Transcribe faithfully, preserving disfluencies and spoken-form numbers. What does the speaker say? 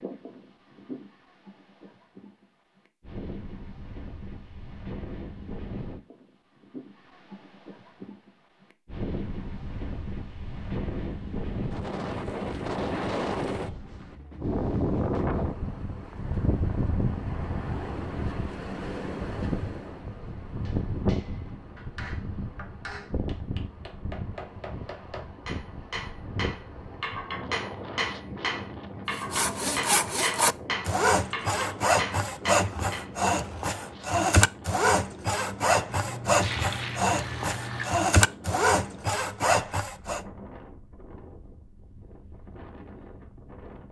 (no speech)